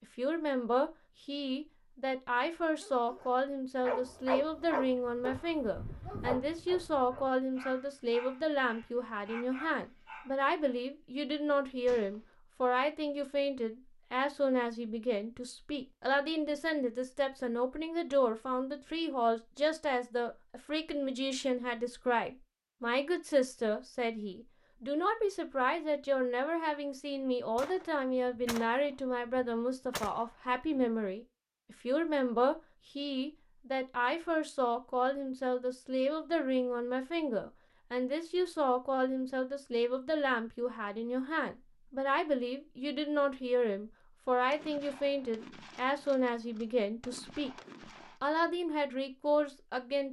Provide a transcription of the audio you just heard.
If you remember, he that I first saw called himself the slave of the ring on my finger, and this you saw called himself the slave of the lamp you had in your hand. But I believe you did not hear him, for I think you fainted as soon as he began to speak. Aladdin descended the steps and opening the door found the 3 halls just as the African magician had described. "My good sister," said he, "do not be surprised at your never having seen me all the time you have been married to my brother Mustafa of happy memory. If you remember, he that I first saw called himself the slave of the ring on my finger, and this you saw called himself the slave of the lamp you had in your hand. But I believe you did not hear him, for I think you fainted as soon as he began to speak." Aladdin had recourse again